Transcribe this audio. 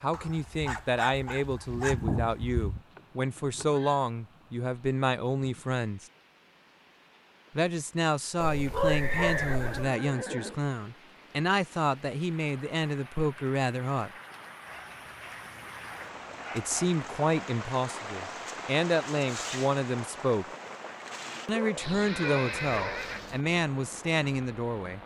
How can you think that I am able to live without you, when for so long you have been my only friends? But I just now saw you playing pantaloon to that youngster's clown, and I thought that he made the end of the poker rather hot. It seemed quite impossible, and at length one of them spoke. When I returned to the hotel, a man was standing in the doorway.